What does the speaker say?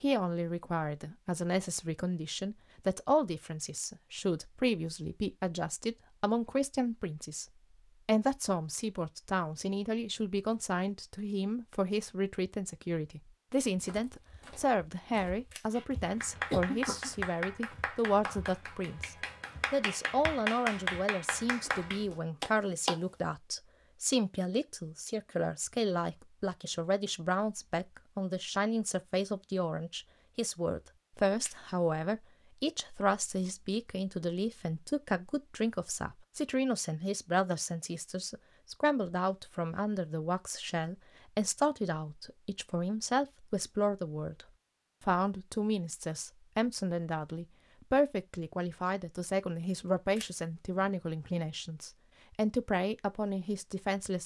He only required, as a necessary condition, that all differences should previously be adjusted among Christian princes, and that some seaport towns in Italy should be consigned to him for his retreat and security. This incident served Henry as a pretense for his severity towards that prince. That is all an Orange dweller seems to be when carelessly looked at, simply a little circular scale-like blackish or reddish-brown speck on the shining surface of the orange, his word. First, however, each thrust his beak into the leaf and took a good drink of sap. Citrinus and his brothers and sisters scrambled out from under the wax shell and started out, each for himself, to explore the world. Found 2 ministers, Empson and Dudley, perfectly qualified to second his rapacious and tyrannical inclinations, and to prey upon his defenseless